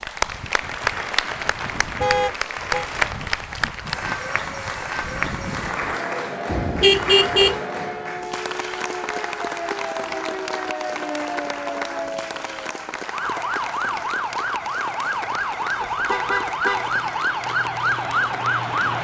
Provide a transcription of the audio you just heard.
(no speech)